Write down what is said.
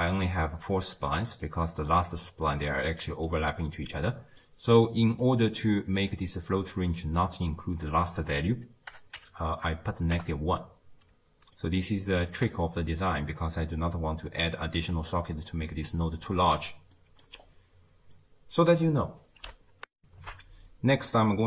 I only have 4 splines because the last spline, they are actually overlapping to each other. So in order to make this float range not include the last value, I put -1. So this is a trick of the design because I do not want to add additional socket to make this node too large. So that you know. Next, I'm going